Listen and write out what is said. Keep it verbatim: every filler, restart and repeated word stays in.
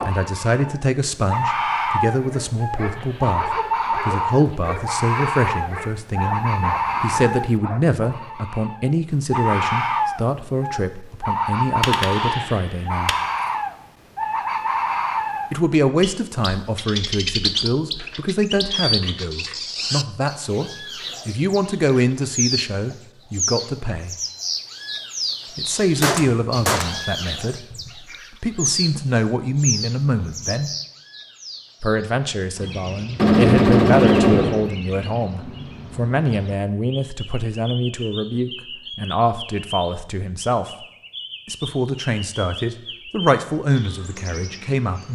and I decided to take a sponge together with a small portable bath, because a cold bath is so refreshing the first thing in the morning. He said that he would never, upon any consideration, start for a trip upon any other day but a Friday now. It would be a waste of time offering to exhibit bills because they don't have any bills. Not that sort. If you want to go in to see the show, you've got to pay. It saves a deal of argument, that method. People seem to know what you mean in a moment then. Peradventure, said Balin, it had been better to have holden you at home. For many a man weeneth to put his enemy to a rebuke, and oft it falleth to himself. Just before the train started, the rightful owners of the carriage came up